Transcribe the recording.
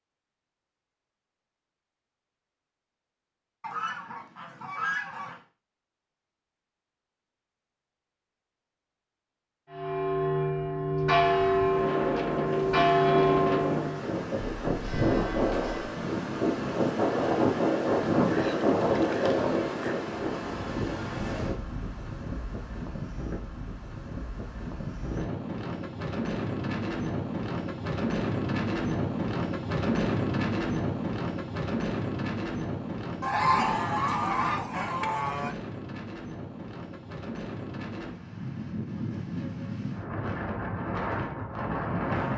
(no speech)